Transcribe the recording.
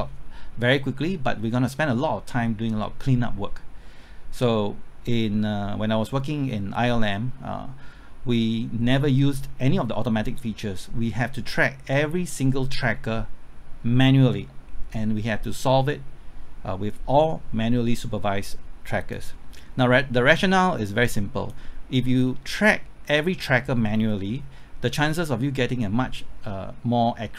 very quickly, but we're going to spend a lot of time doing a lot of cleanup work. So when I was working in ILM, we never used any of the automatic features. We have to track every single tracker manually, and we have to solve it with all manually supervised trackers. Now the rationale is very simple. If you track every tracker manually, the chances of you getting a much more accurate